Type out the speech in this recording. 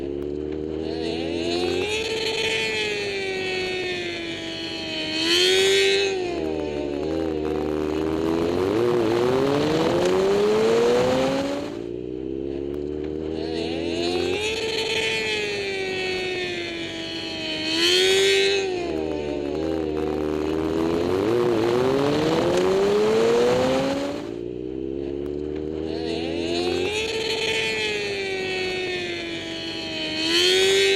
(no speech)